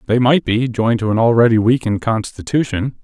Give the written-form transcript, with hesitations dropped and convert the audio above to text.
They might be, joined to an already weakened constitution,